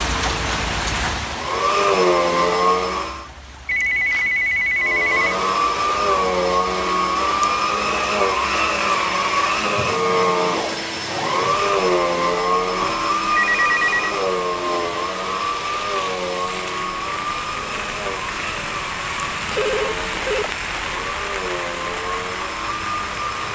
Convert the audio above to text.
(no speech)